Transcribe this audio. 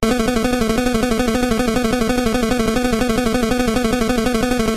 (no speech)